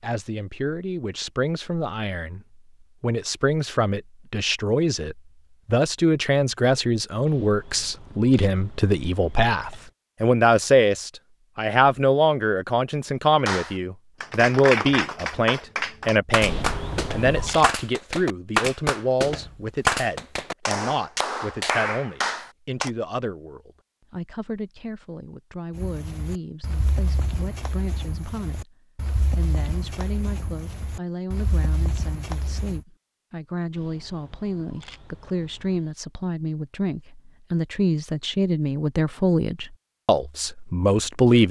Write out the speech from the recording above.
as the impurity which springs from the iron, when it springs from it, destroys it, thus do a transgressor's own works lead him to the evil path. And when thou sayest, I have no longer a conscience in common with you, then will it be a plaint and a pain. And then it sought to get through the ultimate walls with its head, and not with its head only, into the other world. I covered it carefully with dry wood and leaves and placed wet branches upon it. And then, spreading my cloak, I lay on the ground and sank into sleep. I gradually saw plainly the clear stream that supplied me with drink, and the trees that shaded me with their foliage. Elves most believe